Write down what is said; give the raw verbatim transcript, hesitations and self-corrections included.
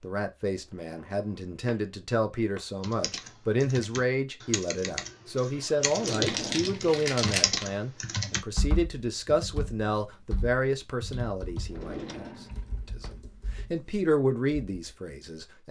The rat-faced man hadn't intended to tell Peter so much, but in his rage he let it out. So he said all right, he would go in on that plan, and proceeded to discuss with Nell the various personalities he might possess. And Peter would read these phrases